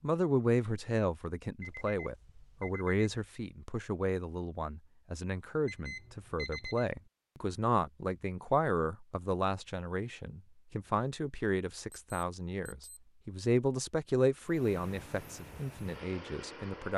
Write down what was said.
Mother would wave her tail for the kitten to play with, or would raise her feet and push away the little one as an encouragement to further play. It was not, like the Inquirer of the last generation, confined to a period of 6,000 years. He was able to speculate freely on the effects of infinite ages in the production